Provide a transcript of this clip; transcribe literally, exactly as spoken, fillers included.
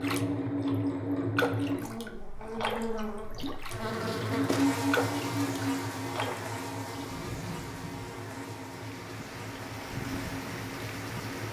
(no speech)